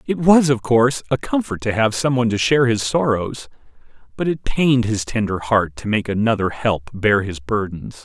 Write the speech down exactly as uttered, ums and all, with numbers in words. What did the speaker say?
It was, of course, a comfort to have someone to share his sorrows, but it pained his tender heart to make another help bear his burdens.